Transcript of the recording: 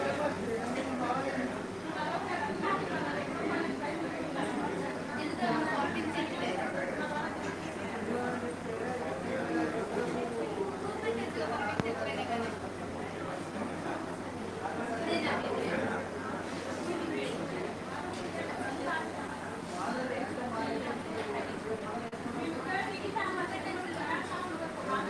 (no speech)